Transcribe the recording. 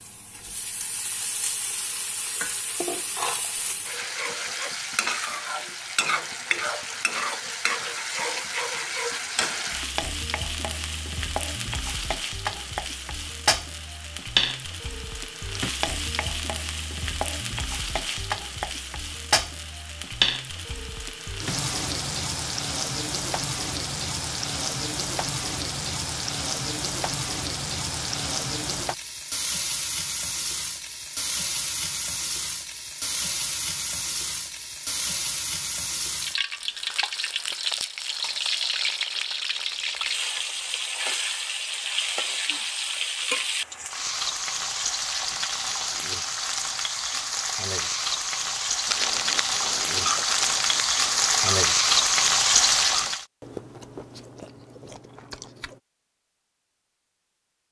(no speech)